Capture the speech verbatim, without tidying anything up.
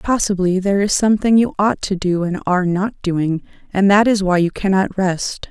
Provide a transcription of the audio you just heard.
Possibly there is something you ought to do and are not doing, and that is why you cannot rest.